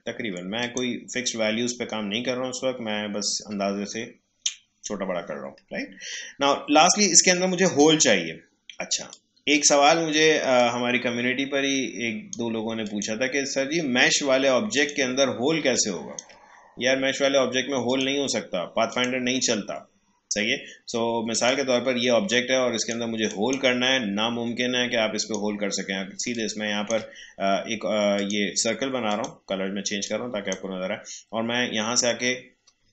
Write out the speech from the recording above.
तकरीबन। मैं कोई फिक्स्ड वैल्यूज़ पे काम नहीं कर रहा हूँ इस वक्त, मैं बस अंदाजे से छोटा बड़ा कर रहा हूँ, राइट। नाउ लास्टली इसके अंदर मुझे होल चाहिए। अच्छा, एक सवाल मुझे हमारी कम्युनिटी पर ही एक दो लोगों ने पूछा था कि सर जी मैश वाले ऑब्जेक्ट के अंदर होल कैसे होगा। यार मैश वाले ऑब्जेक्ट में होल नहीं हो सकता, पाथफाइंडर नहीं चलता, सही है। सो मिसाल के तौर पर ये ऑब्जेक्ट है और इसके अंदर मुझे होल करना है, नामुमकिन है कि आप इस पर होल कर सकें। सीधे इसमें यहाँ पर एक ये सर्कल बना रहा हूँ, कलर में चेंज कर रहा हूँ ताकि आपको नजर आए, और मैं यहाँ से आके